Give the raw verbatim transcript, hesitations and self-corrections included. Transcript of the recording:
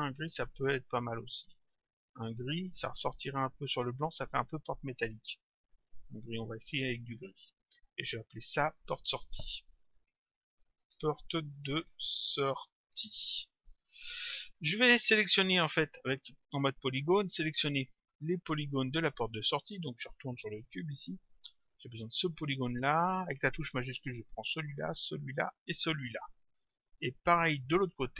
Un gris, ça peut être pas mal aussi. Un gris, ça ressortirait un peu sur le blanc, ça fait un peu porte métallique. Un gris, on va essayer avec du gris. Et je vais appeler ça porte-sortie. Porte de sortie. Je vais sélectionner en fait, avec en mode polygone, sélectionner les polygones de la porte de sortie. Donc je retourne sur le cube ici. J'ai besoin de ce polygone là. Avec la touche majuscule, je prends celui-là, celui-là et celui-là. Et pareil de l'autre côté.